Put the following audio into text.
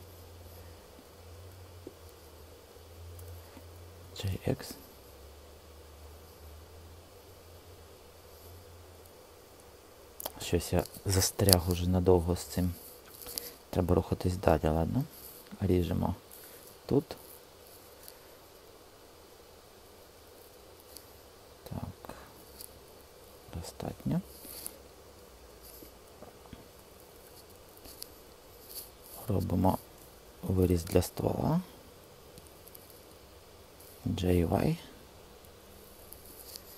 JX щось я застряг уже надовго з цим. Треба рухатись далі, ладно? Ріжемо тут. Так. Достатньо. Робимо виріз для ствола. JY.